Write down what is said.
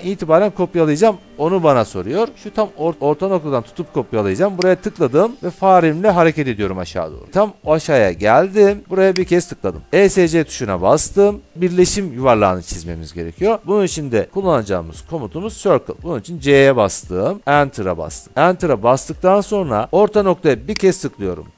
itibaren kopyalayacağım. Onu bana soruyor. Şu tam orta noktadan tutup kopyalayacağım. Buraya tıkladım ve faremle hareket ediyorum aşağı doğru. Tam aşağıya geldim. Buraya bir kez tıkladım. ESC tuşuna bastım. Birleşim yuvarlağını çizmemiz gerekiyor. Bunun için de kullanacağımız komutumuz circle. Bunun için C'ye bastım. Enter'a bastım. Enter'a bastıktan sonra orta noktaya bir kez tıklıyorum.